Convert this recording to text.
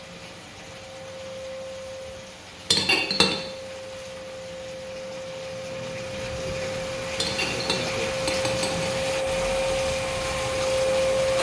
(no speech)